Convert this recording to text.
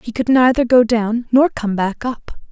He could neither go down nor come back up.